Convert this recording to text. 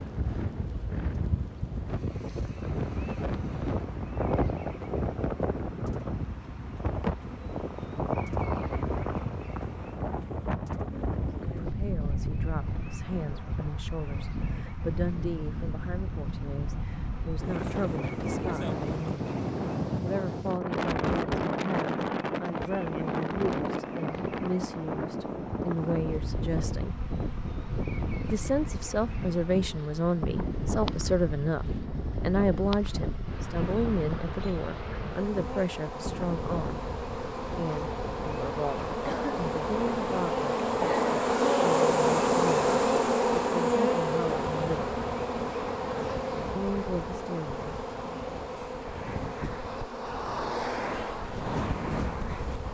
The knight grew pale as he dropped his hands from his shoulders, but Dundee, from behind the portieres, was not troubled to spy any. Whatever qualities my client might have, I'd rather they were used than misused in the way you're suggesting. The sense of self preservation was on me, self assertive enough, and I obliged him, stumbling in at the door under the pressure of his strong arm, and (for a revolver) beginning to gauntlet the overnight wind, which was gently howling a little. I turned toward the stairway.